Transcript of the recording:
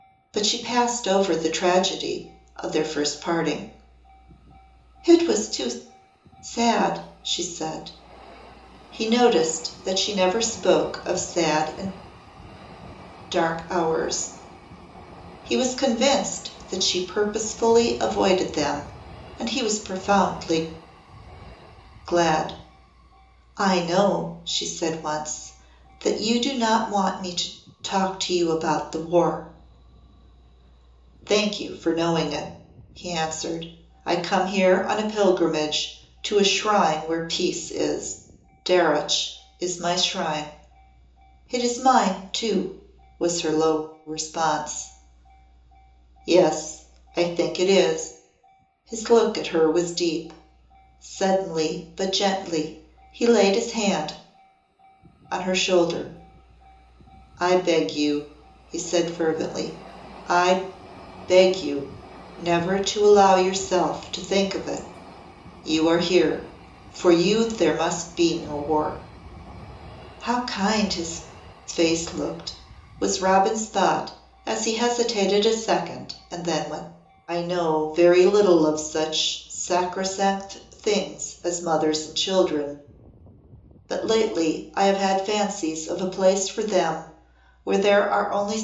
but she passed over the tragedy of their first parting. "It was too sad," she said. He noticed that she never spoke of sad and dark hours. He was convinced that she purposefully avoided them, and he was profoundly glad. "I know," she said once, "that you do not want me to talk to you about the war." "Thank you for knowing it," he answered. "I come here on a pilgrimage to a shrine where peace is. Darreuch is my shrine." "It is mine, too," was her low response. "Yes, I think it is." His look at her was deep. Suddenly, but gently, he laid his hand on her shoulder. "I beg you," he said fervently, "I beg you never to allow yourself to think of it. You are here. For you there must be no war." How kind his face looked, was Robin's thought as he hesitated a second and then went, "I know very little of such sacrosanct things as mothers and children, but lately I have had fancies of a place for them where there are only